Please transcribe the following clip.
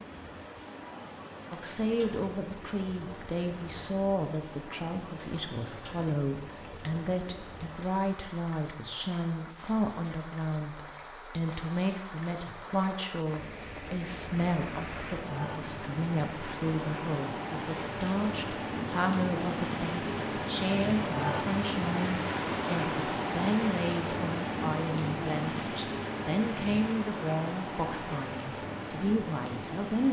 Exhaled over the tree, Davy saw that the trunk of it was hollow, and that a bright light was shining far underground, and to make the matter quite sure, a smell of cooking was coming up through the hole. The starched hammer was a big chair in the sunshine, and was then laid on the iron blanket. Then came the warm box iron. To be wiser than